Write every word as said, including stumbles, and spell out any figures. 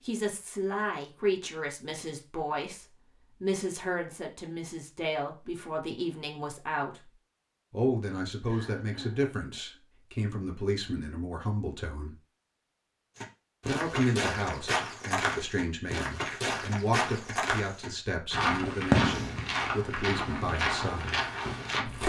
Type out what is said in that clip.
"He's a sly creature, is Missus Boyce," Missus Hearn said to Missus Dale before the evening was out. "Oh, then I suppose that makes a difference," came from the policeman in a more humble tone. "Now come into the house," answered the strange man, and walked up the piazza steps into the mansion with the policeman by his side.